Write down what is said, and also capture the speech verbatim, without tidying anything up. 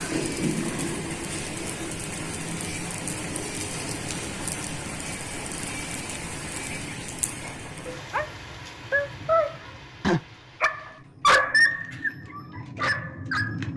(no speech)